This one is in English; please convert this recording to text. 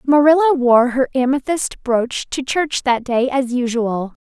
Marilla wore her amethyst brooch to church that day as usual.